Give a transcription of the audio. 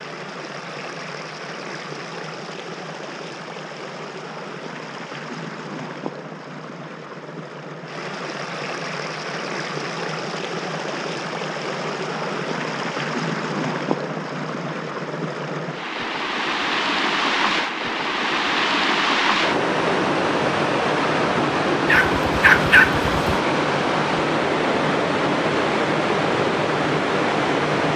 (no speech)